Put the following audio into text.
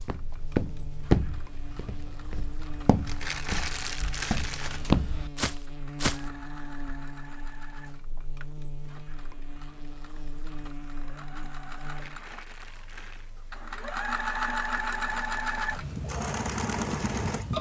(no speech)